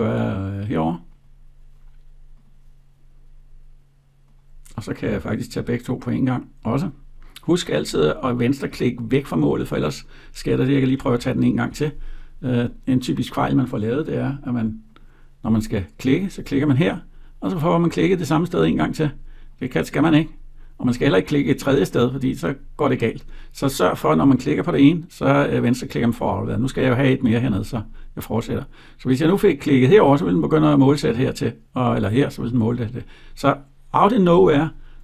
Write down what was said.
herover. Og så kan jeg faktisk tage begge to på en gang også. Husk altid at venstreklikke væk fra målet, for ellers sker der det. Jeg kan lige prøve at tage den en gang til. En typisk fejl, man får lavet, det er, at når man skal klikke, så klikker man her, og så får man klikket det samme sted en gang til. Det skal man ikke. Og man skal heller ikke klikke et tredje sted, fordi så går det galt. Så sørg for, når man klikker på det ene, så venstreklikker man for. Nu skal jeg jo have et mere hernede, så jeg fortsætter. Så hvis jeg nu fik klikket herover, så vil den begynde at målsætte hertil, eller her, så vil den måle det. Så out of nowhere,